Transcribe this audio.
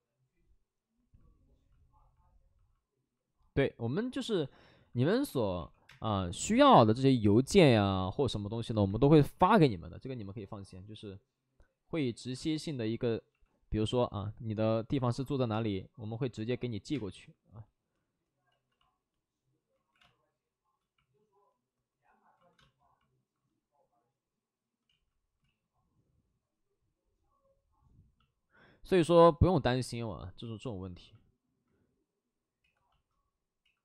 对，我们就是你们所需要的这些邮件呀或什么东西呢，我们都会发给你们的，这个你们可以放心，就是会直接性的一个，比如说你的地方是住在哪里，我们会直接给你寄过去啊。所以说不用担心这种问题。